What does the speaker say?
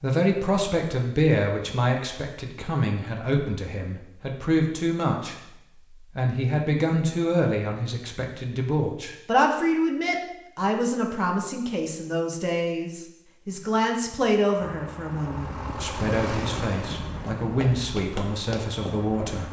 The very prospect of beer which my expected coming had opened to him had proved too much, and he had begun too early on his expected debauch. But I'm free to admit I wasn't a promising case in those days. His glance played over her for a moment, spread over his face like a wind sweep on the surface of the water.